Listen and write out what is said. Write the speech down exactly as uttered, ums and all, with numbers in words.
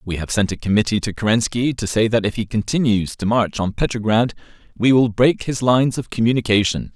We have sent a committee to Kerensky to say that if he continues to march on Petrograd, we will break his lines of communication.